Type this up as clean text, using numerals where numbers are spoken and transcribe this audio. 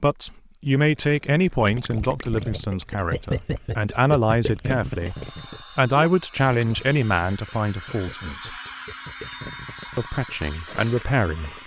But you may take any point in Dr. Livingstone's character and analyze it carefully, and I would challenge any man to find a fault in it. Of patching and repairing